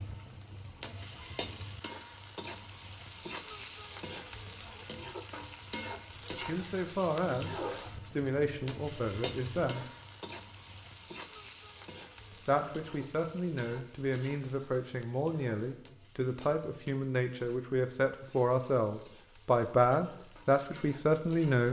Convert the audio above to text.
Insofar as stimulation or pleasure is that which we certainly know to be a means of approaching more nearly to the type of human nature which we have set before ourselves; by bad, that which we certainly know